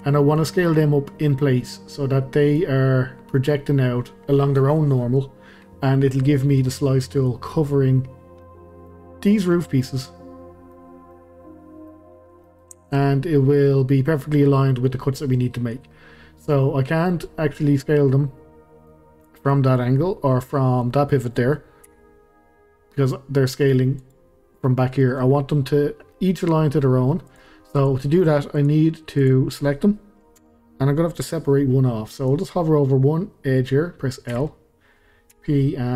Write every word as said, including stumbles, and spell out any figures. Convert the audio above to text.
and I want to scale them up in place so that they are projecting out along their own normal, and it'll give me the slice tool covering these roof pieces, and it will be perfectly aligned with the cuts that we need to make. So I can't actually scale them from that angle or from that pivot there because they're scaling from back here. I want them to each align to their own. So to do that, I need to select them, and I'm going to have to separate one off. So I'll just hover over one edge here, press L, P, and